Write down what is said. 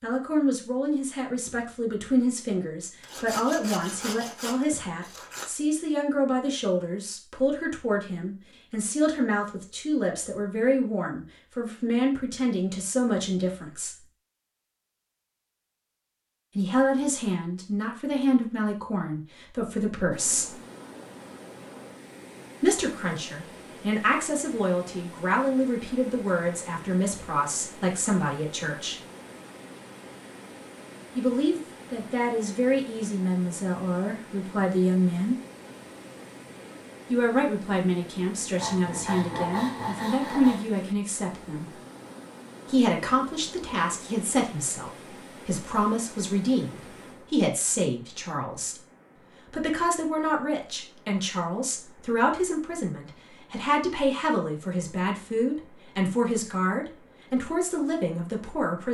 Alicorn was rolling his hat respectfully between his fingers, but all at once he let fall his hat, seized the young girl by the shoulders, pulled her toward him, and sealed her mouth with 2 lips that were very warm for a man pretending to so much indifference. And he held out his hand, not for the hand of Malicorn, but for the purse. Mr. Cruncher, in an access of loyalty, growlingly repeated the words after Miss Pross, like somebody at church. "You believe that is very easy, Mademoiselle Aure," replied the young man. "You are right," replied Manicamp, stretching out his hand again, "and from that point of view I can accept them." He had accomplished the task he had set himself. His promise was redeemed. He had saved Charles. But because they were not rich, and Charles, throughout his imprisonment, had to pay heavily for his bad food, and for his guard, and towards the living of the poorer prisoners,